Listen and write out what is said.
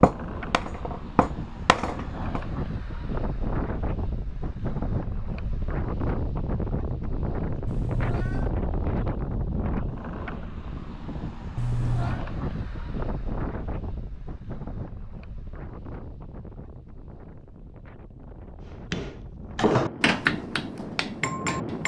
(no speech)